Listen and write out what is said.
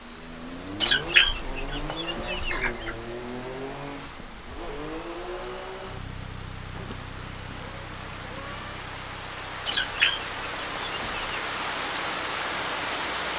(no speech)